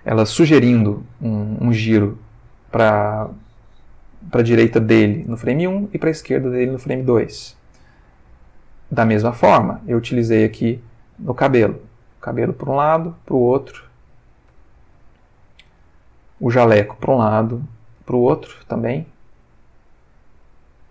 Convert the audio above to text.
ela sugerindo um giro para a direita dele no frame 1 e para a esquerda dele no frame 2. Da mesma forma, eu utilizei aqui no cabelo. Cabelo para um lado, para o outro. O jaleco para um lado, para o outro também.